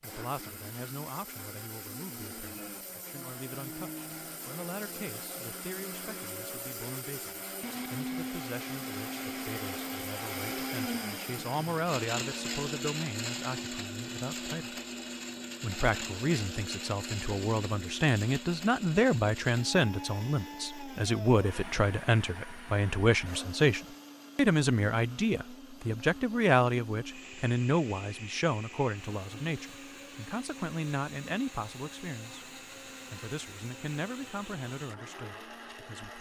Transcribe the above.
The philosopher then has no option whether he will remove the apparent fiction or leave it untouched, for in the latter case, the theory of speculators would be blown vacant, into the possession of which the fatalist would have a right to enter and chase all morality out of its supposed domain as occupying it without title. When practical reason thinks itself into a world of understanding, it does not thereby transcend its own limits, as it would if it tried to enter it by intuition or sensation. Datum is a mere idea, the objective reality of which can in no wise be shown according to laws of nature, and consequently not in any possible experience. And for this reason it can never be comprehended or understood, because we